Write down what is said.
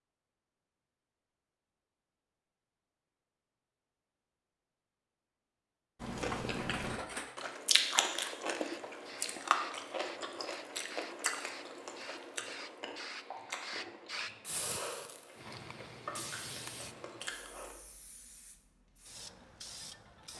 (no speech)